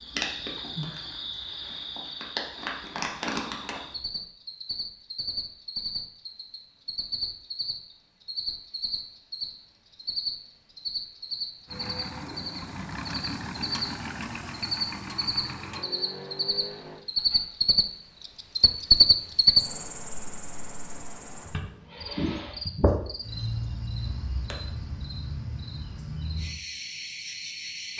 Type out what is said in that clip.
(no speech)